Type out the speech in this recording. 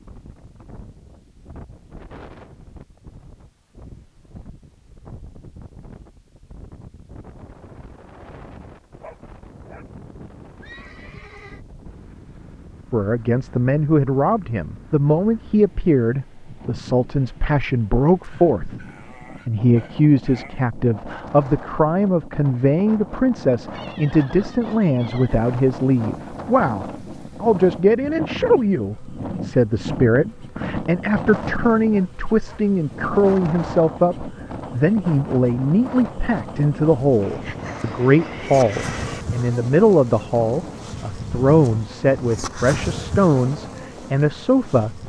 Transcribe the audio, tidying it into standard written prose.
Against the men who had robbed him. The moment he appeared, the Sultan's passion broke forth, and he accused his captive of the crime of conveying the princess into distant lands without his leave. "Well, I'll just get in and show you," said the spirit, and after turning and twisting and curling himself up, then he lay neatly packed into the hole, the great hall, and in the middle of the hall, a throne set with precious stones, and a sofa